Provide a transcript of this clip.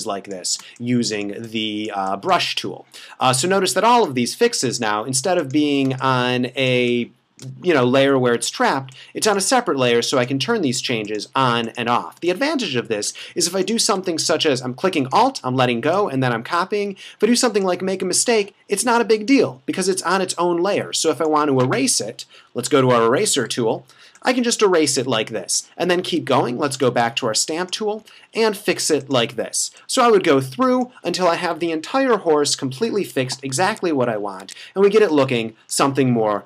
like this using the brush tool. So notice that all of these fixes now, instead of being on a layer where it's trapped, it's on a separate layer so I can turn these changes on and off. The advantage of this is if I do something such as I'm clicking Alt, I'm letting go, and then I'm copying, if I do something like make a mistake, it's not a big deal because it's on its own layer. So if I want to erase it, let's go to our eraser tool, I can just erase it like this and then keep going. Let's go back to our stamp tool and fix it like this. So I would go through until I have the entire horse completely fixed exactly what I want, and we get it looking something more